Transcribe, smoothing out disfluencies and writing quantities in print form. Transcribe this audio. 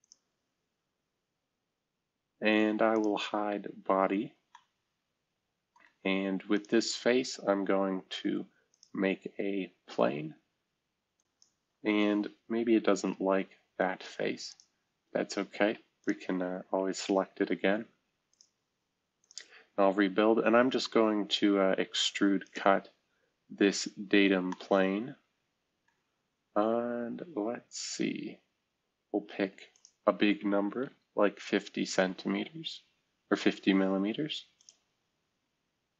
And I will hide body. And with this face, I'm going to make a plane. And maybe it doesn't like that face. That's okay. We can always select it again. I'll rebuild, and I'm just going to extrude cut this datum plane. And let's see. We'll pick a big number, like 50 centimeters or 50 millimeters.